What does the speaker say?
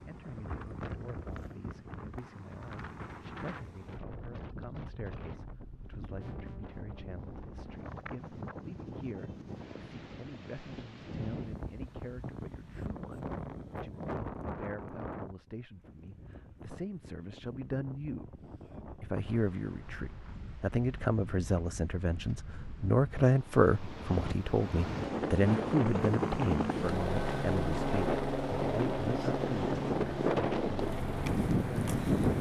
Entering into the fourth balconies and increasing my arm, she beckoned me to help her up a common staircase, which was like a tributary channel to the street. If, leaving here, you seek any refuge in this town in any character but your true one, which you will not bear without molestation from me, the same service shall be done you. If I hear of your retreat. Nothing had come of her zealous interventions, nor could I infer, from what he told me, that any clue had been obtained for Emily's fate.